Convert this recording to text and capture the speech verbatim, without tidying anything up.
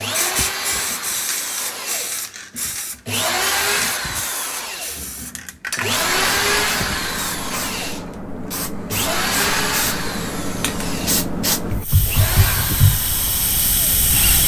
(no speech)